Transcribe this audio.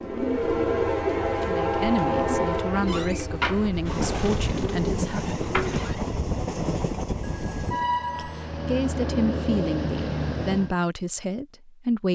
To make enemies and to run the risk of ruining his fortune and his happiness. He gazed at him feelingly, then bowed his head and waited.